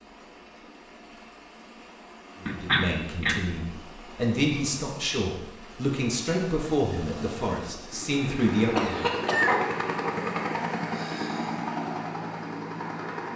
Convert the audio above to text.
the wounded men continued, and then he stopped short, looking straight before him at the forest seen through the opening.